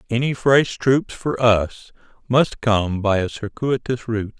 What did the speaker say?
Any fresh troops for us must come by a circuitous route.